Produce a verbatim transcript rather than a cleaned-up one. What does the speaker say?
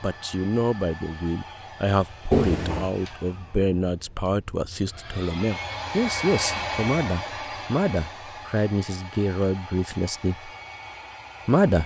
But you know, by the way, I have poured it out of Bernard's power to assist Ptolemy. Yes, yes, for murder. Murder, cried Missus Gilroy breathlessly. Murder,